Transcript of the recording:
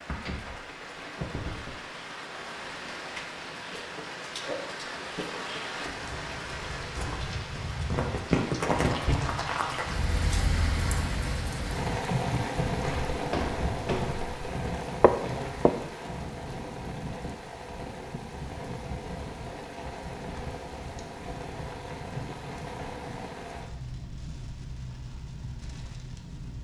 (no speech)